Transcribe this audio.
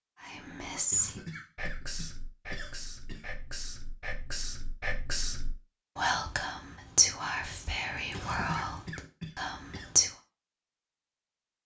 I miss X. Welcome to our fairy world.